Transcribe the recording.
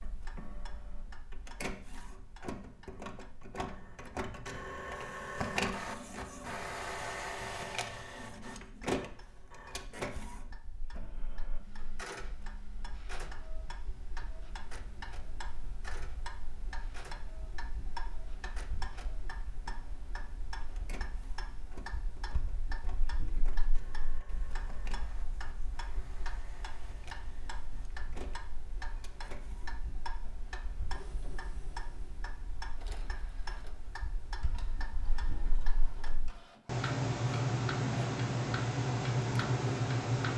(no speech)